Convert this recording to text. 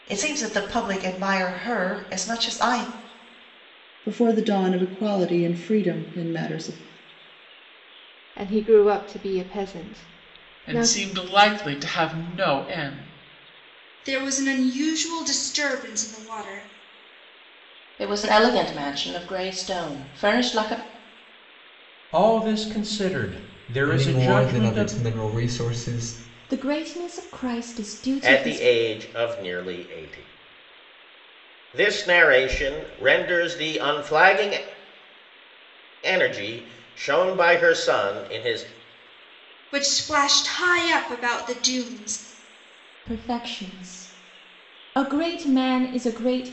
It seems that the public admire her as much as I. Before the dawn of equality and freedom in matters of... And he grew up to be a peasant. And seemed likely to have no end. There was an unusual disturbance in the water. It was an elegant mansion of grey stone, furnished like a... All this considered, there is a judgment of its mineral resources. The greatness of Christ is due to at the age of nearly 80. This narration renders the unflagging energy shown by her son in his... which splashed high up about the dunes. Perfections. A great man is a great